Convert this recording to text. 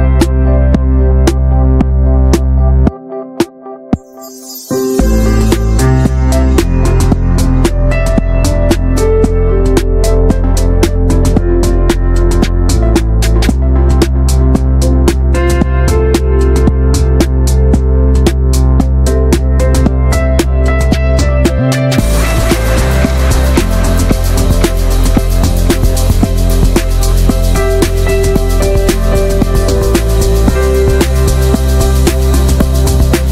(no speech)